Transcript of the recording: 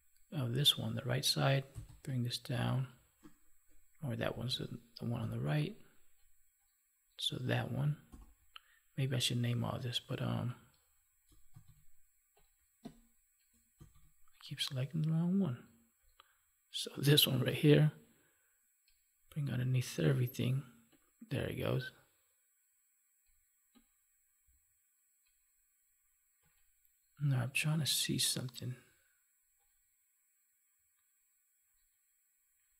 of this one, the right side. Bring this down, or that one's the one on the right. So that one. Maybe I should name all this, but I keep selecting the wrong one. So this one right here. Bring underneath everything. There it goes. Now I'm trying to see something.